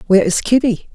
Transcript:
Where is Kitty?